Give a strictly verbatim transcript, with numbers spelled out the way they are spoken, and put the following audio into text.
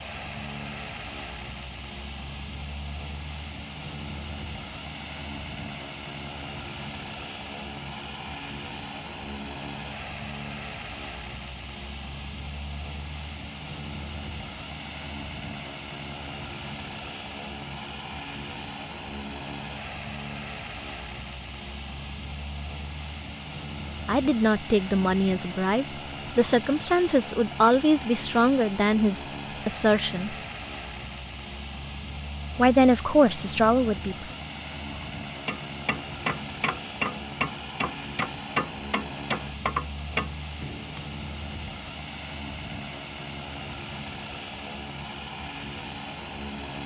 I did not take the money as a bribe. The circumstances would always be stronger than his assertion. Why then, of course, Estralla would be...